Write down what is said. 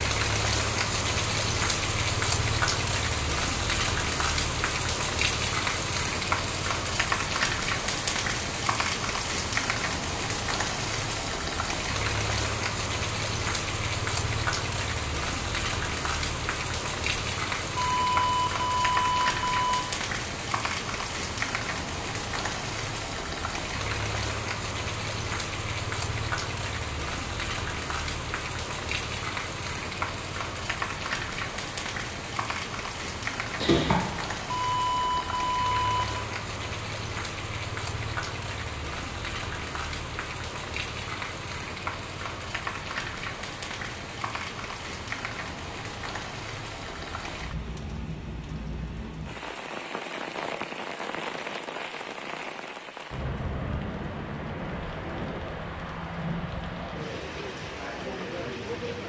(no speech)